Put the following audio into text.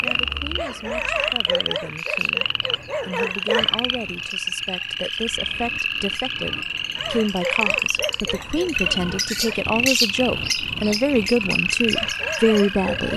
Now the queen was much cleverer than the king, and had begun already to suspect that this defective came by cause, but the queen pretended to take it all as a joke, and a very good one too, very badly.